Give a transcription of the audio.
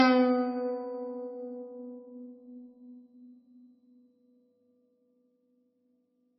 (no speech)